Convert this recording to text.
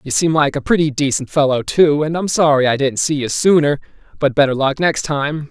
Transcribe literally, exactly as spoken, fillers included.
You seem like a pretty decent fellow too, and I'm sorry I didn't see you sooner, but better luck next time.